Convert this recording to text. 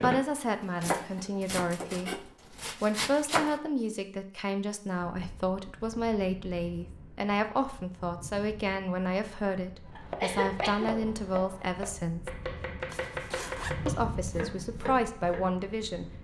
But as I said, madam, continued Dorothy, when first I heard the music that came just now, I thought it was my late lady, and I have often thought so again when I have heard it, as I have done at intervals ever since. His officers were surprised by one division,